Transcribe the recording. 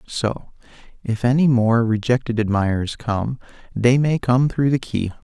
So, if any more rejected admirers come, they may come through the key.